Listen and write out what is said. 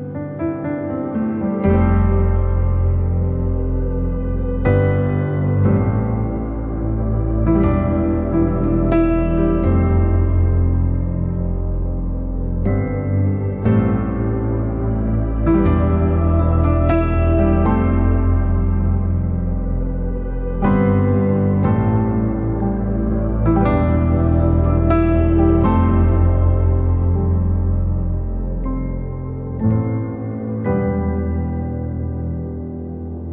(no speech)